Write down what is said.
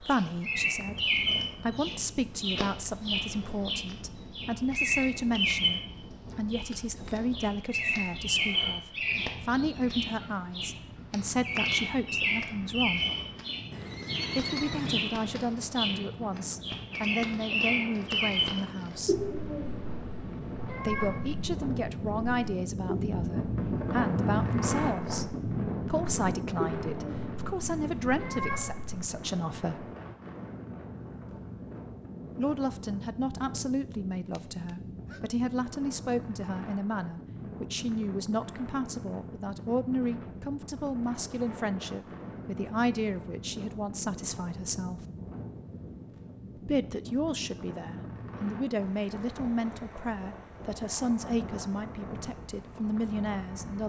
"Fanny," she said, "I want to speak to you about something that is important and necessary to mention, and yet it is a very delicate affair to speak of." Fanny opened her eyes and said that she hoped that nothing was wrong. "It will be better that I should understand you at once," and then they again moved away from the house. They will each of them get wrong ideas about the other, and about themselves. Of course I declined it. Of course I never dreamt of accepting such an offer. Lord Lufton had not absolutely made love to her, but he had latterly spoken to her in a manner which she knew was not compatible with that ordinary, comfortable, masculine friendship with the idea of which she had once satisfied herself. "Bid that yours should be there," and the widow made a little mental prayer that her son's acres might be protected from the millionaires and